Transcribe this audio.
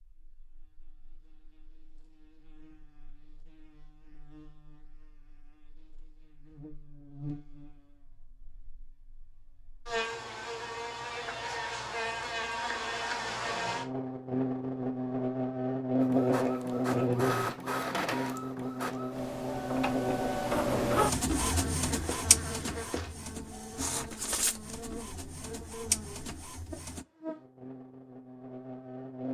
(no speech)